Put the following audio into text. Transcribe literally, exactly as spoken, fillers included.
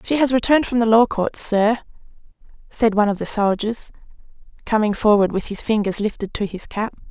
"She has returned from the law courts, sir," said one of the soldiers, coming forward with his fingers lifted to his cap.